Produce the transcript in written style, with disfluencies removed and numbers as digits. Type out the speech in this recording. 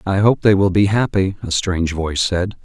"I hope they will be happy," a strange voice said.